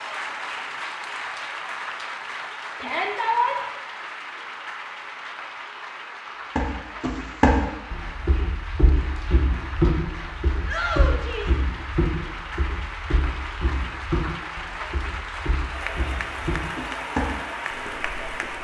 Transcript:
10 kawan.